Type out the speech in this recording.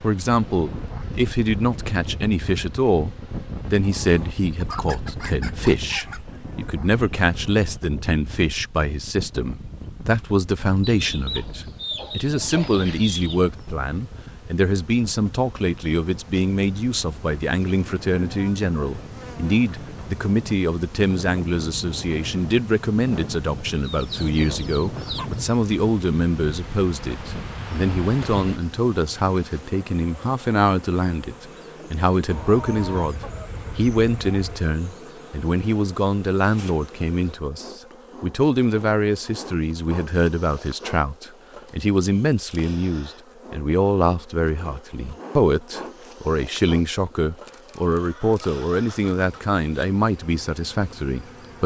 For example, if he did not catch any fish at all, then he said he had caught 10 fish. You could never catch less than 10 fish by his system. That was the foundation of it. It is a simple and easily worked plan, and there has been some talk lately of its being made use of by the angling fraternity in general. Indeed, the committee of the Thames Anglers Association did recommend its adoption about 2 years ago, but some of the older members opposed it. And then he went on and told us how it had taken him half an hour to land it, and how it had broken his rod. He went in his turn, and when he was gone, the landlord came in to us. We told him the various histories we had heard about his trout, and he was immensely amused, and we all laughed very heartily. A poet, or a shilling shocker, or a reporter, or anything of that kind, I might be satisfactory.